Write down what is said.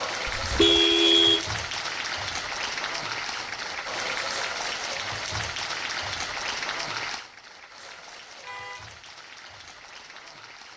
(no speech)